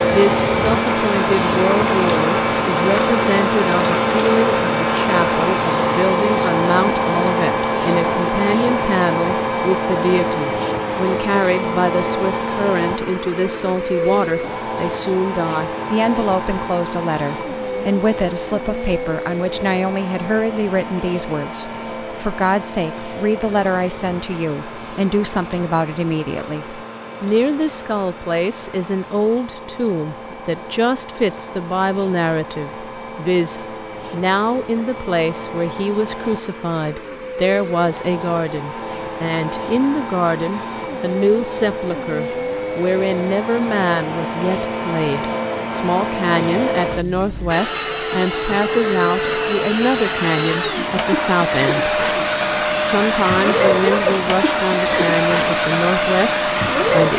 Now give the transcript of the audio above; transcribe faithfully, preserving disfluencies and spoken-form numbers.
This self-appointed world ruler is represented on the ceiling of the chapel of the building on Mount Olivet in a companion panel with the deity. When carried by the swift current into this salty water, they soon die. The envelope enclosed a letter, and with it a slip of paper on which Naomi had hurriedly written these words: "For God's sake, read the letter I send to you, and do something about it immediately." Near the skull place is an old tomb that just fits the Bible narrative, viz., now in the place where he was crucified there was a garden, and in the garden a new sepulchre, wherein never man was yet laid. Small canyon at the northwest, and passes out through another canyon at the south end. Sometimes the wind will rush down the canyon at the northwest, and